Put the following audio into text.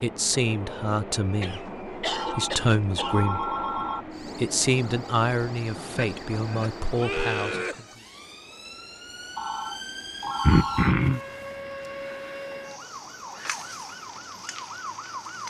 It seemed hard to me. His tone was grim. It seemed an irony of fate beyond my poor powers.